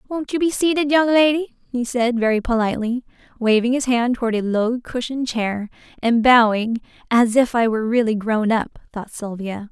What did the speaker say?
"Won't you be seated, young lady?" he said very politely, waving his hand toward a low-cushioned chair and bowing as if I were really grown up, thought Sylvia.